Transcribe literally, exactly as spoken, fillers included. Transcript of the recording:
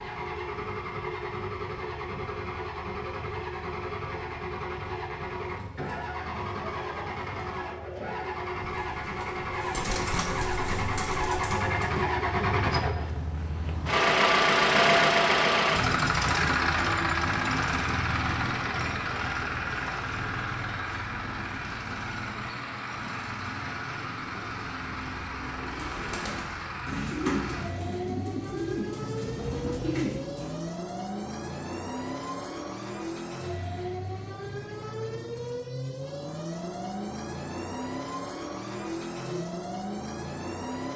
(no speech)